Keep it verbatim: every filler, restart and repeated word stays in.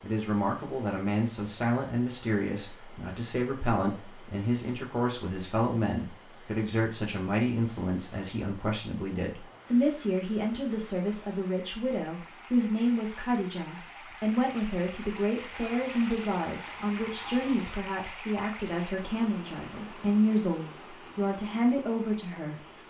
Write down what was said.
It is remarkable that a man so silent and mysterious, not to say repellent, in his intercourse with his fellow men, could exert such a mighty influence as he unquestionably did. In this year he entered the service of a rich widow, whose name was Kadijah, and went with her to the great fairs and bazaars, on which journeys perhaps he acted as her camel driver. Ten years old. You are to hand it over to her,